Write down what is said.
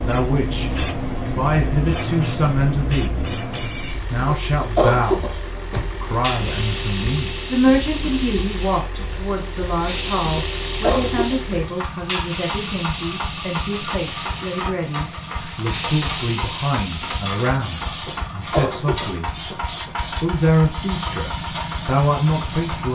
thou which, if I have hitherto sung unto thee, now shalt thou cry unto me. The merchant and Beauty walked towards the large hall, where they found a table covered with every dainty, and 2 plates laid ready. Looked thoughtfully behind and around, and said softly, O Zarathustra, thou art not faithful